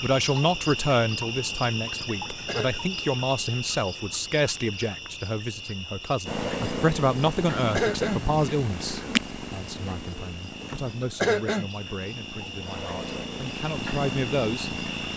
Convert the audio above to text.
but I shall not return till this time next week, and I think your master himself would scarcely object to her visiting her cousin. I fret about nothing on earth except Papa's illness, answered my companion. But I've most of them written on my brain and printed in my heart, and you cannot deprive me of those.